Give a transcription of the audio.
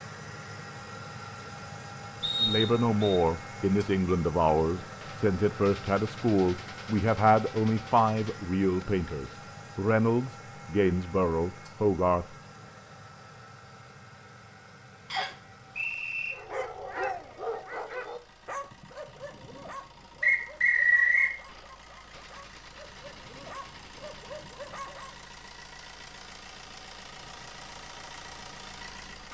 Labor no more in this England of ours. Since it first had a school, we have had only 5 real painters: Reynolds, Gainsborough, Hogarth.